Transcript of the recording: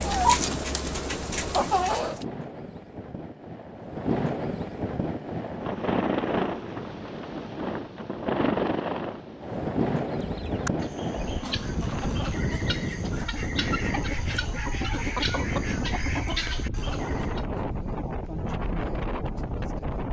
(no speech)